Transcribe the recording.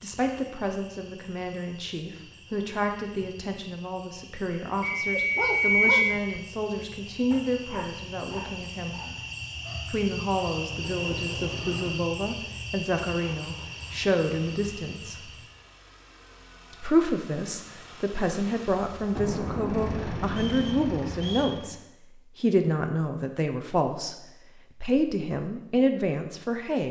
Despite the presence of the commander-in-chief, who attracted the attention of all the superior officers, the militiamen and soldiers continued their prayers without looking at him. Between the hollows, the villages of Bezúbova and Zakharino showed in the distance. Proof of this, the peasant had brought from Bezúkhovo 100 rubles in notes (he did not know that they were false), paid to him in advance for hay.